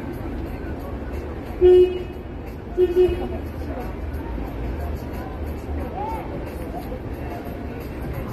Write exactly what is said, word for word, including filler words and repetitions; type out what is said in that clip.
(no speech)